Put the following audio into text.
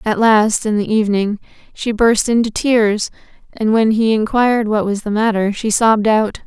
At last, in the evening, she burst into tears, and when he inquired what was the matter, she sobbed out,